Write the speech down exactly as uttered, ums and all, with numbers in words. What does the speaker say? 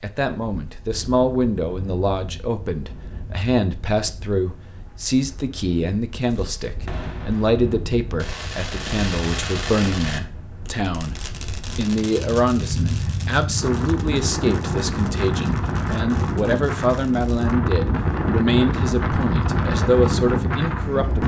At that moment the small window in the lodge opened, a hand passed through, seized the key and the candlestick, and lighted the taper at the candle which was burning there. Town, in the arrondissement, absolutely escaped this contagion, and, whatever Father Madeleine did, remained his opponent as though a sort of incorruptible